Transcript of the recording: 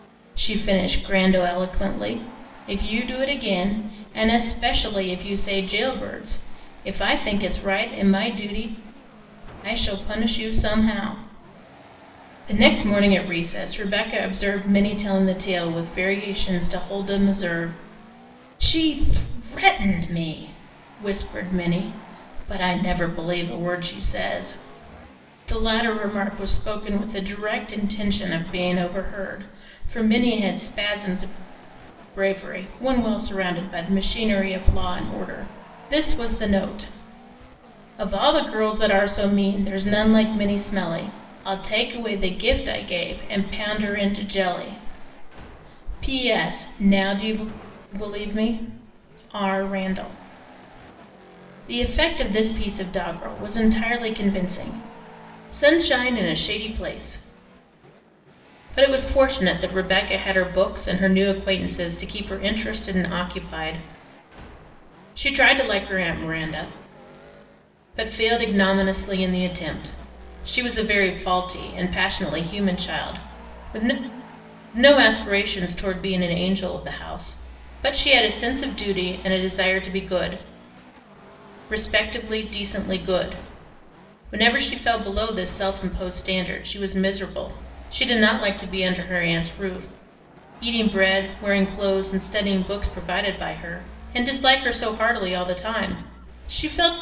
she finished grandiloquently. "If you do it again, and especially if you say jailbirds, if I think it's right and my duty, I shall punish you somehow." The next morning at recess, Rebecca observed Minnie telling the tale with variations to Huldah Meserve. "She threatened me," whispered Minnie, "but I never believe a word she says." The latter remark was spoken with the direct intention of being overheard, for Minnie had spasms of bravery when well surrounded by the machinery of law and order. This was the note: "Of all the girls that are so mean, there's none like Minnie Smellie. I'll take away the gift I gave and pound her into jelly. P.S. Now do you believe me? R. Randall." The effect of this piece of doggerel was entirely convincing. Sunshine in a shady place. But it was fortunate that Rebecca had her books and her new acquaintances to keep her interested and occupied. She tried to like her Aunt Miranda, but failed ignominiously in the attempt. She was a very faulty and passionately human child, with no aspirations toward being an angel of the house, but she had a sense of duty and a desire to be good, respectably, decently good. Whenever she fell below this self-imposed standard, she was miserable. She did not like to be under her aunt's roof, eating bread, wearing clothes, and studying books provided by her, and disliked her so heartily all the time. She felt